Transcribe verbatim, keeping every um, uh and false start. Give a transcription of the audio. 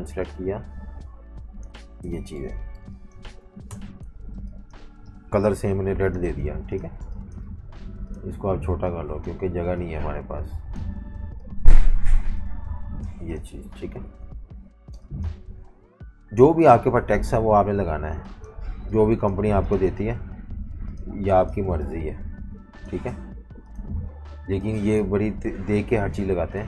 Select किया, ये चीज़ है, कलर से मैंने रेड दे दिया, ठीक है। इसको आप छोटा कर लो क्योंकि जगह नहीं है हमारे पास, ये चीज़, ठीक है। जो भी आपके पास टैक्स है वो आपने लगाना है, जो भी कंपनी आपको देती है या आपकी मर्ज़ी है, ठीक है। लेकिन ये बड़ी देख के हर चीज़ लगाते हैं,